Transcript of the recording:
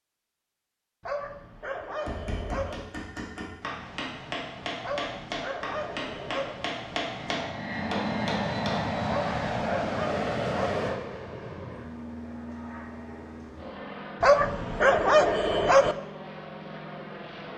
(no speech)